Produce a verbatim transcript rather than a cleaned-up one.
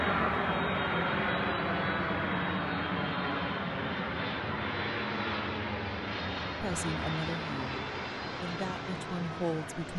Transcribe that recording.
Present another hand, and that which one holds between